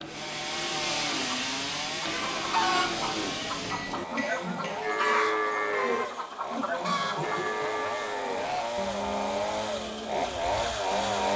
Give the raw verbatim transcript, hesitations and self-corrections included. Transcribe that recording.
(no speech)